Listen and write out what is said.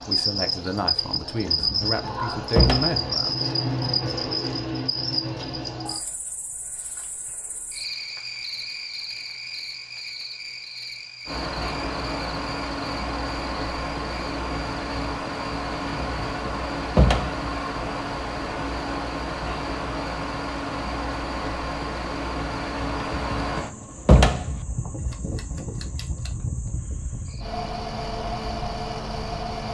We selected a nice one between us and wrapped a piece of Daily Mail around.